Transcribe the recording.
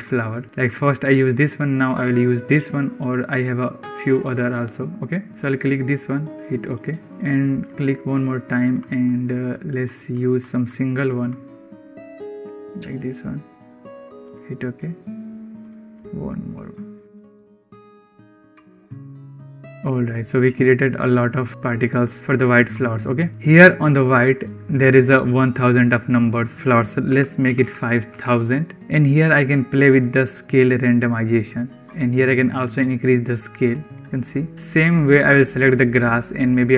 flower. Like first I use this one, now I will use this one, or I have a few other also. Okay, so I'll click this one, hit OK, and click one more time, and let's use some single one like this one, hit OK, one more. Alright, so we created a lot of particles for the white flowers. Okay, here on the white there is a 1000 of numbers flowers, so let's make it 5000, and here I can play with the scale randomization, and here I can also increase the scale. You can see same way I will select the grass, and maybe